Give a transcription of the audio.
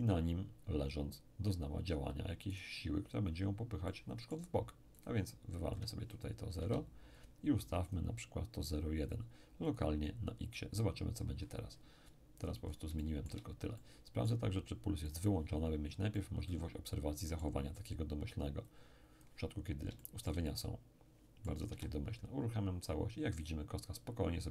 i na nim leżąc doznała działania jakiejś siły, która będzie ją popychać na przykład w bok. A więc wywalmy sobie tutaj to 0 i ustawmy na przykład to 0,1 lokalnie na x. Zobaczymy, co będzie teraz. Teraz po prostu zmieniłem tylko tyle. Sprawdzę także, czy puls jest wyłączony, aby mieć najpierw możliwość obserwacji zachowania takiego domyślnego. W przypadku, kiedy ustawienia są bardzo takie domyślne. Uruchamiam całość i jak widzimy, kostka spokojnie sobie